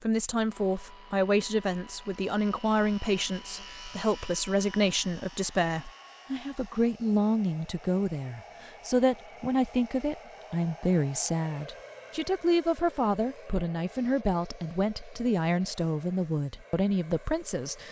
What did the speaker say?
From this time forth, I awaited events with the uninquiring patience, the helpless resignation of despair. I have a great longing to go there, so that when I think of it, I am very sad. She took leave of her father, put a knife in her belt, and went to the iron stove in the wood. Without any of the princes,